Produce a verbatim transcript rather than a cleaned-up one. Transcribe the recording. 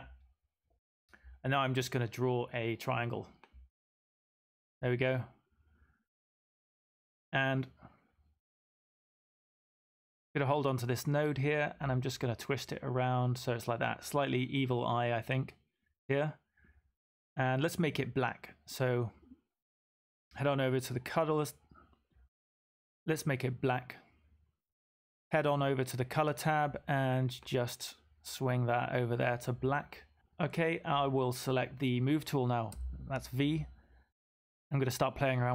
And now I'm just going to draw a triangle. There we go. And I'm going to hold on to this node here, and I'm just going to twist it around so it's like that. Slightly evil eye, I think, here. And let's make it black. So head on over to the color. Let's make it black. Head on over to the color tab and just swing that over there to black. Okay, I will select the move tool now. That's V. I'm going to start playing around